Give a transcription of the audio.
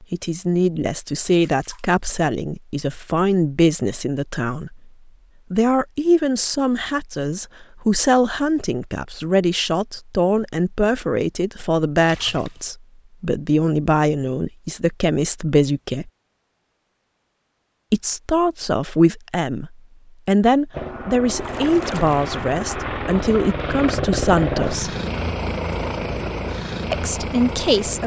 It is needless to say that cap selling is a fine business in the town. There are even some hatters who sell hunting caps ready shot, torn and perforated for the bad shots. But the only buyer known is the chemist Bezuquet. It starts off with M, and then there is 8 bars rest until it comes to Santos. Next, in case